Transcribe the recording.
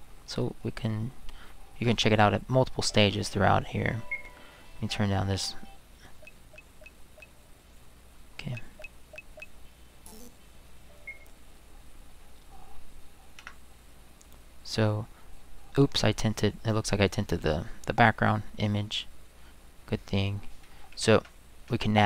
So you can check it out at multiple stages throughout here. Let me turn down this. Okay. So, oops, it looks like I tinted the background image. Good thing. So we can